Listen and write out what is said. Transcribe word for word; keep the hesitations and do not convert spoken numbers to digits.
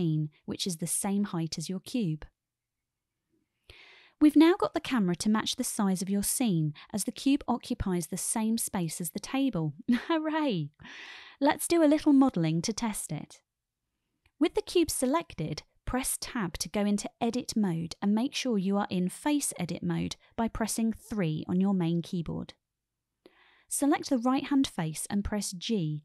plane, which is the same height as your cube. We've now got the camera to match the size of your scene, as the cube occupies the same space as the table. Hooray! Let's do a little modelling to test it. With the cube selected, press Tab to go into Edit mode and make sure you are in Face Edit mode by pressing three on your main keyboard. Select the right-hand face and press G